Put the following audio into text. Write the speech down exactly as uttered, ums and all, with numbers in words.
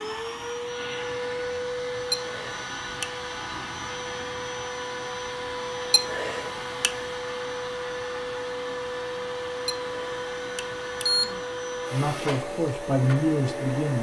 Not to, of course, by the newest beginning.